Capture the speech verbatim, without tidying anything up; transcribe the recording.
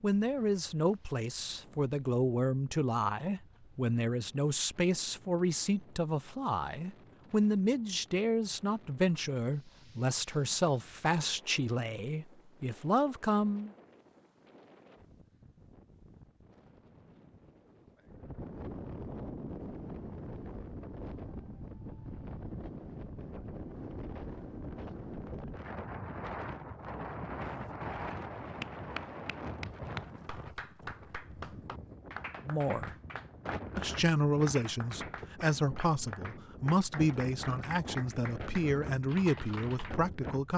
When there is no place for the glow worm to lie, When there is no space for receipt of a fly, When the midge dares not venture, lest herself fast she lay, If love come more. Such generalizations as are possible must be based on actions that appear and reappear with practical